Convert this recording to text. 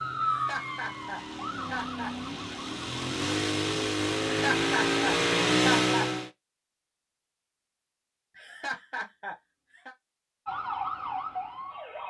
(no speech)